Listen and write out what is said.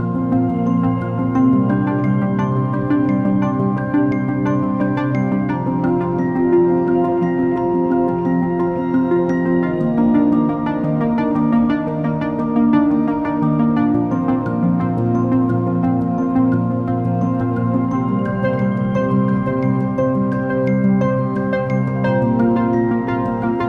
(no speech)